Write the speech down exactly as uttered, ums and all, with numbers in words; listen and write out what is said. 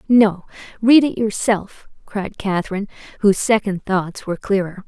"No, read it yourself," cried Catherine, whose second thoughts were clearer.